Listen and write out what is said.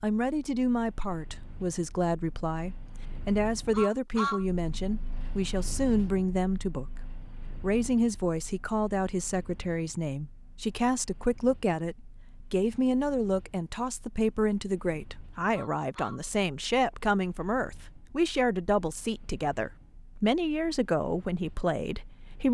"I'm ready to do my part," was his glad reply. "And as for the other people you mention, we shall soon bring them to book." Raising his voice, he called out his secretary's name. She cast a quick look at it, gave me another look, and tossed the paper into the grate. "I arrived on the same ship coming from Earth. We shared a double seat together. Many years ago, when he played, he